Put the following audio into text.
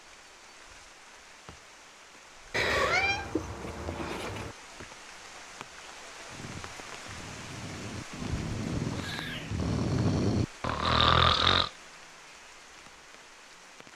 (no speech)